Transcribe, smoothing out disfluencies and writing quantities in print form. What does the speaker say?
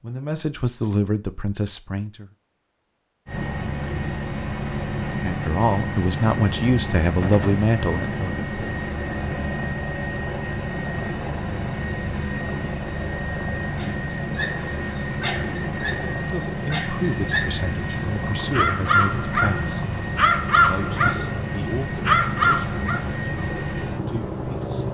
When the message was delivered, the princess sprang to her. After all, it was not much use to have a lovely mantle and elegant form. Still, improve its percentage, and the pursuer has made its pass. The wolf